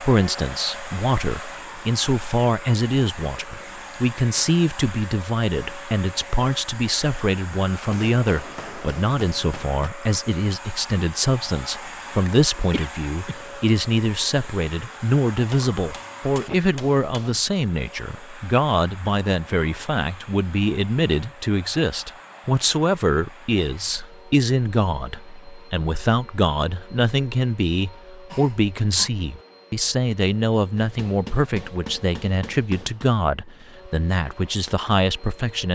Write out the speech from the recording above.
For instance, water, insofar as it is water, we conceive to be divided and its parts to be separated one from the other, but not insofar as it is extended substance. From this point of view, it is neither separated nor divisible. For if it were of the same nature, God by that very fact would be admitted to exist. Whatsoever is in God, and without God nothing can be or be conceived. They say they know of nothing more perfect which they can attribute to God than that which is the highest perfection